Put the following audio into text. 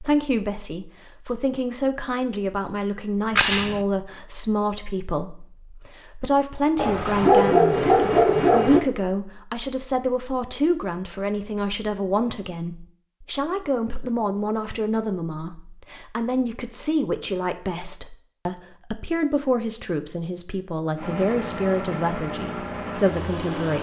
Thank you, Bessie, for thinking so kindly about my looking nice among all the smart people. But I've plenty of grand gowns. A week ago I should have said they were far too grand for anything I should ever want again. Shall I go and put them on one after another, Mamma? And then you could see which you like best. Appeared before his troops and his people like the very spirit of lethargy, says a contemporary